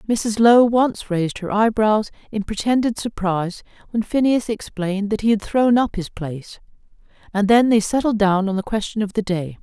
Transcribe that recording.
Mrs. Lowe once raised her eyebrows in pretended surprise when Phineas explained that he had thrown up his place, and then they settled down on the question of the day.